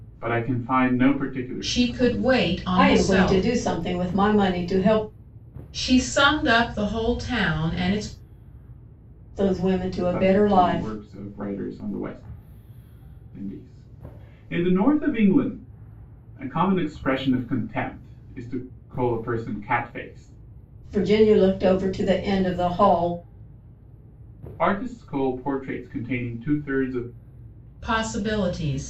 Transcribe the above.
But I can find no particular... She could wait on herself. I am going to do something with my money to help... She summed up the whole town and its... those women to a better life. Works of writers on the West Indies. In the north of England, a common expression of contempt is to call a person cat-faced. Virginia looked over to the end of the hall. Artists call portraits containing 2/3 of possibilities